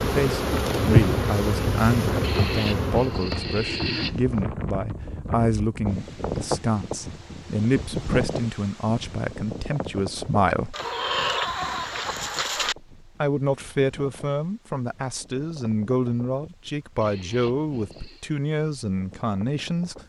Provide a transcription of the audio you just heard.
face. Really, I was angry at the diabolical expression given by eyes looking askance, their lips pressed into an arch by a contemptuous smile. I would not fear to affirm, from the asters and goldenrod, cheek by jowl with petunias and carnations,